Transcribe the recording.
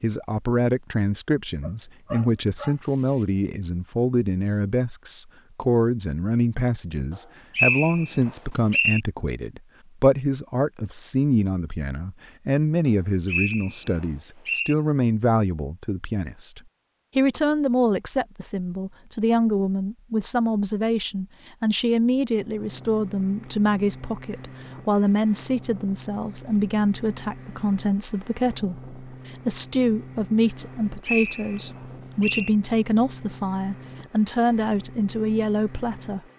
his operatic transcriptions, in which a central melody is enfolded in arabesques, chords, and running passages, have long since become antiquated, but his art of singing on the piano and many of his original studies still remain valuable to the pianist. He returned them all except the thimble to the younger woman with some observation, and she immediately restored them to Maggie's pocket, while the men seated themselves and began to attack the contents of the kettle. A stew of meat and potatoes, which had been taken off the fire and turned out into a yellow platter,